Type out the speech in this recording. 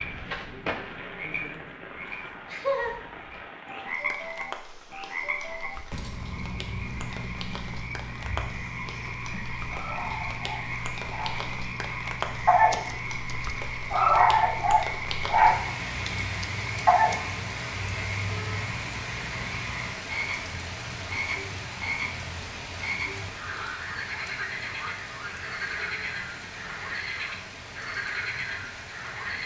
(no speech)